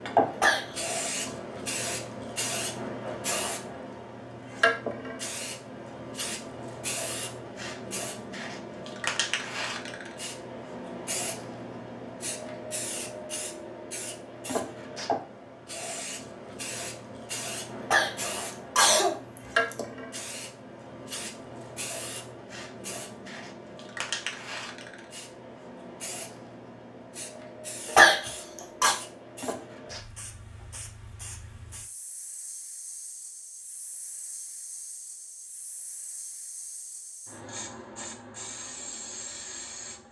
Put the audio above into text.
(no speech)